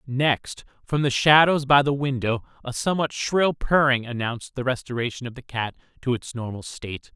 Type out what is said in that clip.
Next, from the shadows by the window, a somewhat shrill purring announced the restoration of the cat to its normal state.